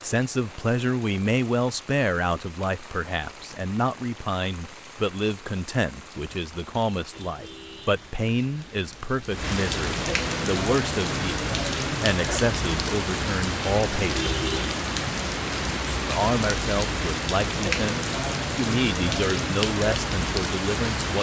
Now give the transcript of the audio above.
Sense of pleasure we may well spare out of life perhaps, and not repine, but live content, which is the calmest life. But pain is perfect misery, the worst of evils, and excessive overturns all patience. To arm ourselves with like defense, to me deserves no less than for deliverance what